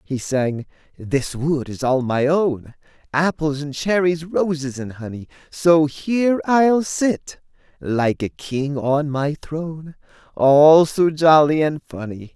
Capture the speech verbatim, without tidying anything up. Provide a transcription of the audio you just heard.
He sang, "This wood is all my own, apples and cherries, roses and honey, so here I'll sit, like a king on my throne, all so jolly and funny.